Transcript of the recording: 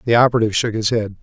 The operative shook his head.